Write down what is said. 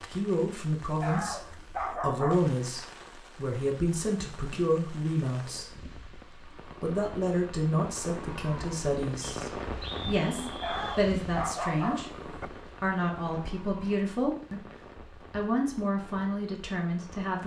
He wrote from the province of Voronezh, where he had been sent to procure remounts. But that letter did not set the Countess at ease. Yes, but is that strange? Are not all people beautiful? I once more finally determined to have